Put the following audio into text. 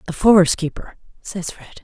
"The Forest Keeper," says Fred.